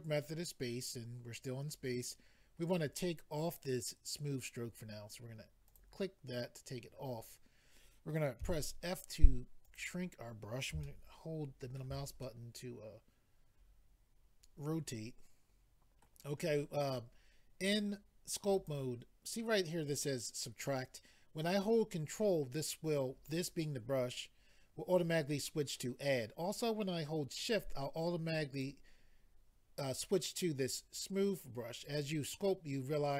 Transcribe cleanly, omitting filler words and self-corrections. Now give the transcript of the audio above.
Methodist base, and we're still in space. We want to take off this smooth stroke for now. So we're going to click that to take it off. We're going to press F to shrink our brush. We're going to hold the middle mouse button to rotate. Okay, in sculpt mode, see right here this says subtract. When I hold control, this being the brush, will automatically switch to add. Also, when I hold shift, I'll automatically switch to this smooth brush. As you sculpt, you realize